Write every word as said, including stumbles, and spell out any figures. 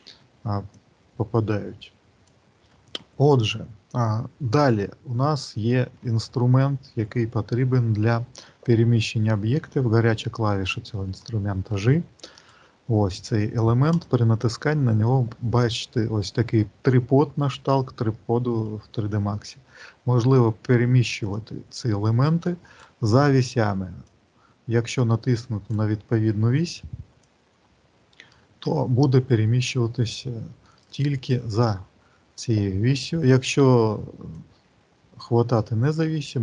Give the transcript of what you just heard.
попадають. Отже, далі у нас є інструмент, який потрібен для переміщення об'єктів. Гаряча клавіша цього інструмента G. Ось цей елемент, при натисканні на нього бачите ось такий трипод на кшталт триподу в три ді Max. Можливо переміщувати ці елементи за вісями. Якщо натиснути на відповідну вісь, то буде переміщуватися тільки за цією віссю. Якщо хватати не за вісі,